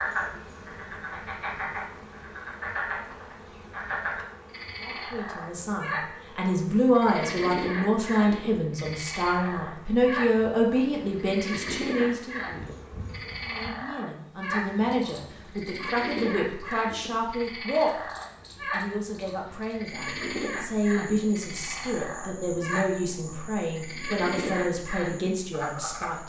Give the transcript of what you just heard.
Heat in the sun, and his blue eyes were like the Northland heavens on a starry night. Pinocchio obediently bent his 2 knees to the roof and went near until the manager, with the crack of the whip, cried sharply, "Walk!" And he also gave up praying about it, saying in bitterness of spirit that there was no use in praying when other fellows prayed against you out of spite.